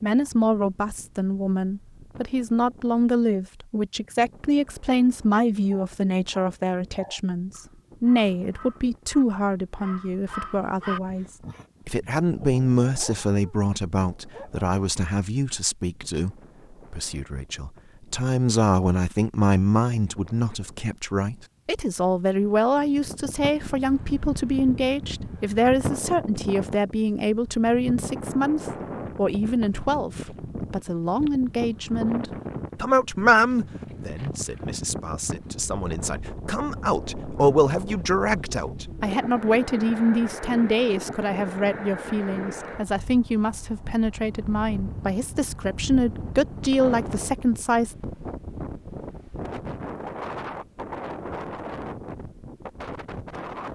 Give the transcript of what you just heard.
Man is more robust than woman, but he is not longer lived, which exactly explains my view of the nature of their attachments. Nay, it would be too hard upon you if it were otherwise. If it hadn't been mercifully brought about that I was to have you to speak to, pursued Rachel, times are when I think my mind would not have kept right. It is all very well, I used to say, for young people to be engaged, if there is a certainty of their being able to marry in 6 months, or even in 12. But a long engagement... Come out, ma'am! Then said Mrs. Sparsit to someone inside. Come out, or we'll have you dragged out. I had not waited even these 10 days, could I have read your feelings, as I think you must have penetrated mine. By his description, a good deal like the second size...